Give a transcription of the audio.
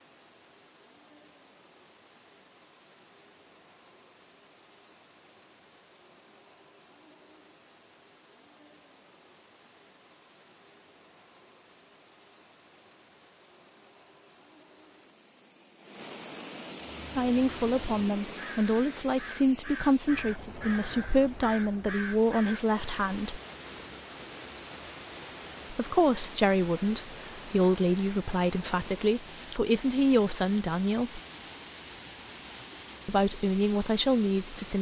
Shining full upon them, and all its light seemed to be concentrated in the superb diamond that he wore on his left hand. "Of course, Jerry wouldn't," the old lady replied emphatically, "for isn't he your son Daniel? About earning what I shall need to finish